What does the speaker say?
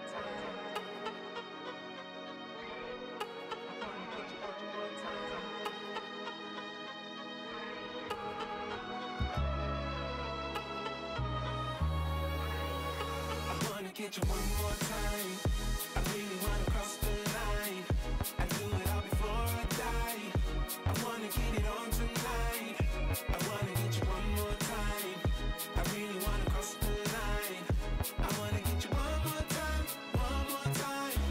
Get you one more time. I really wanna cross the line. I do it all before I die. I wanna get it on tonight. I wanna get you one more time. I really wanna cross the line. I wanna get you one more time, one more time.